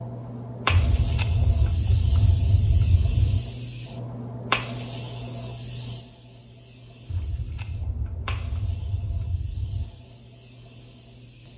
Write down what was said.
(no speech)